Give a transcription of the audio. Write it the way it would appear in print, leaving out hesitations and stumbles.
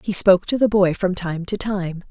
He spoke to the boy from time to time.